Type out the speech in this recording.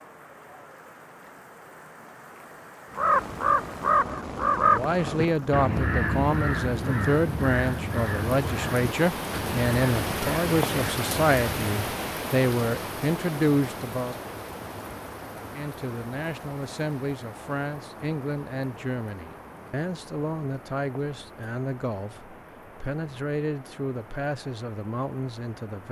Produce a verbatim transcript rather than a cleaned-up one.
Wisely adopted the Commons as the third branch of the legislature, and in the progress of society, they were introduced about into the National Assemblies of France, England, and Germany. Danced along the Tigris and the Gulf, penetrated through the passes of the mountains into the